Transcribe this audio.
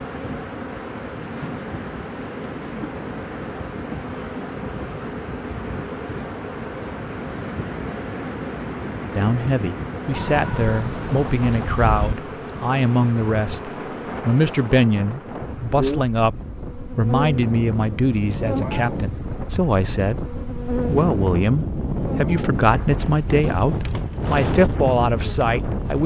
Down heavy, we sat there, moping in a crowd, I among the rest, when Mr. Benyon, bustling up, reminded me of my duties as a captain. So I said, "Well, William, have you forgotten it's my day out? My 5th ball out of sight, I